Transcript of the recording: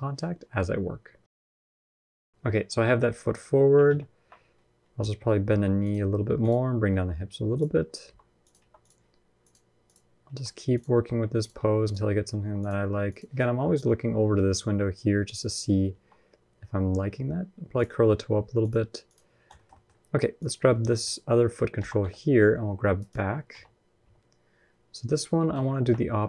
contact as I work. Okay, so I have that foot forward. I'll just probably bend the knee a little bit more and bring down the hips a little bit. I'll just keep working with this pose until I get something that I like. Again, I'm always looking over to this window here just to see if I'm liking that. I'll probably curl the toe up a little bit. Okay, let's grab this other foot control here and we'll grab back. So this one, I want to do the opposite.